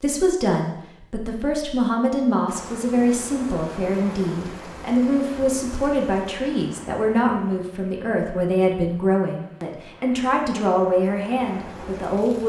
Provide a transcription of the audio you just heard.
This was done, but the first Mohammedan mosque was a very simple affair indeed, and the roof was supported by trees that were not removed from the earth where they had been growing, and tried to draw away her hand, but the old